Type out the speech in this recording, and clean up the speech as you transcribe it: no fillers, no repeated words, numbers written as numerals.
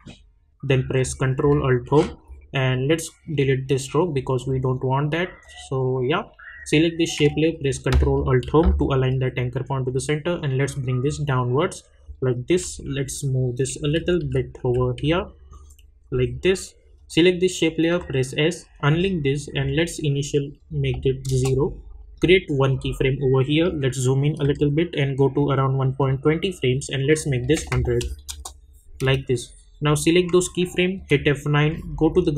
then press Ctrl Alt Home, and let's delete this stroke because we don't want that. So yeah, select this shape layer, press Ctrl Alt Home to align that anchor point to the center, and let's bring this downwards like this. Let's move this a little bit over here like this. Select this shape layer, press S, unlink this, and let's make it 0. Create one keyframe over here. Let's zoom in a little bit and go to around 1.20 frames, and let's make this 100 like this. Now select those keyframe, hit F9, go to the